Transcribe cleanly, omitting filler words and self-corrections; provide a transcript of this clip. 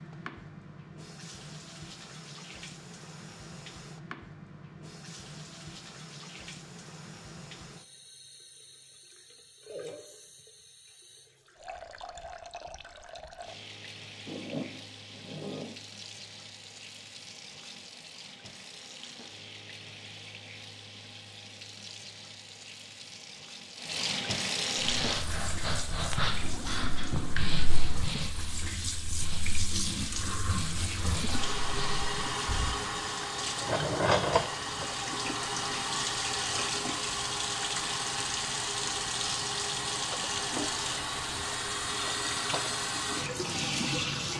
(no speech)